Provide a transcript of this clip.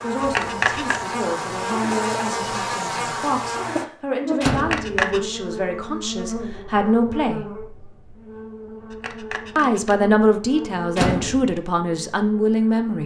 Her individuality, of which she was very conscious, had no play. Surprised by the number of details that intruded upon his unwilling memory.